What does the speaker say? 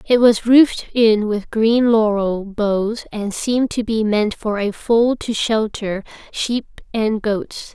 It was roofed in with green laurel boughs and seemed to be meant for a fold to shelter sheep and goats.